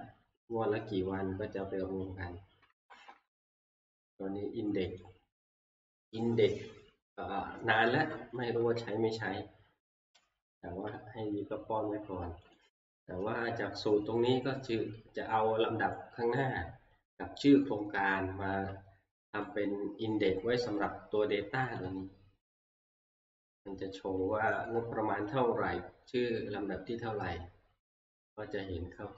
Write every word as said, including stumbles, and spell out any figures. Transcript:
งวดละกี่วันก็จะไปรวมกันตอนนี้อินเด็กซ์อินเด็กซ์นานแล้วไม่รู้ว่าใช้ไม่ใช้แต่ว่าให้ดีก็ป้อนไว้ก่อนแต่ว่าจากสูตรตรงนี้ก็คือจะเอาลำดับข้างหน้ากับชื่อโครงการมาทำเป็นอินเด็กซ์ไว้สำหรับตัว Data ตัวนี้มันจะโชว์ว่างบประมาณเท่าไหร่ชื่อลำดับที่เท่าไหร่ก็จะเห็นเข้า